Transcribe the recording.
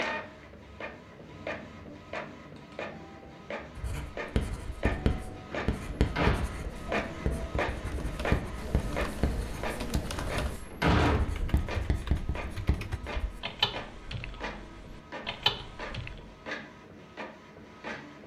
(no speech)